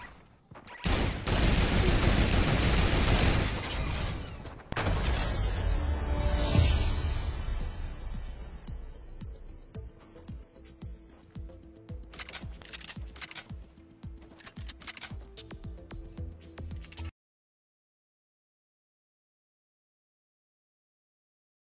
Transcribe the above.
(no speech)